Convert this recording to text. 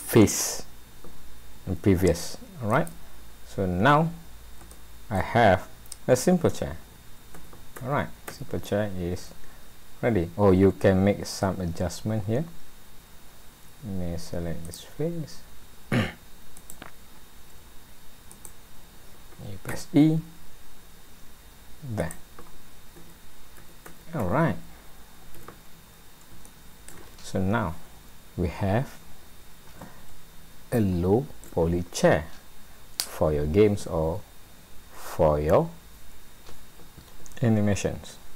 face and previous. Alright, so now I have a simple chair. Alright, simple chair is ready. Oh, you can make some adjustment here. Let me select this face. You press E. There. Alright, so now we have a low poly chair for your games or for your animations.